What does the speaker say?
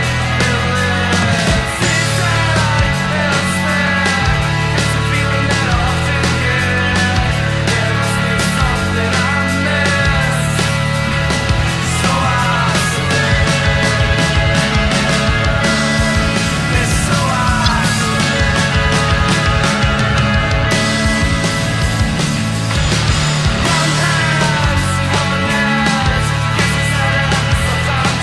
(no speech)